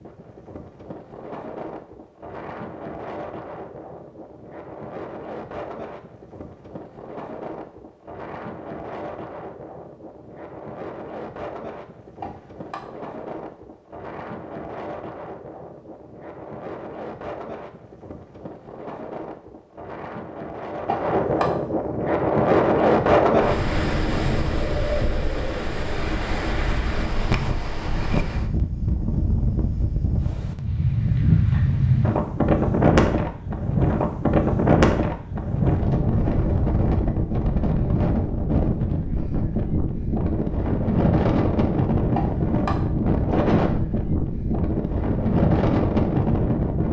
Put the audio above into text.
(no speech)